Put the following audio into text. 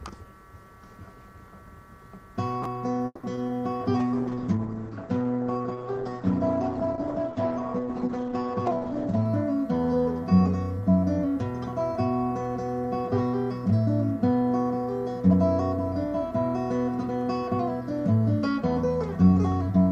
(no speech)